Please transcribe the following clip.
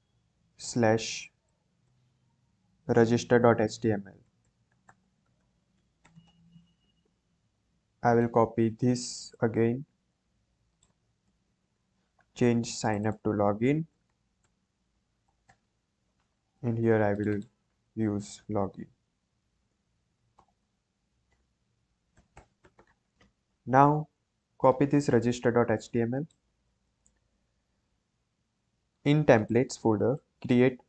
/register.html. I will copy this again, change sign up to login, and here I will use login. Now copy this register.html. In templates folder, create